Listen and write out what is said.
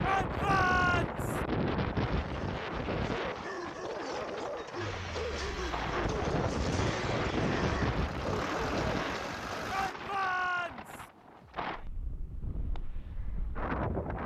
(no speech)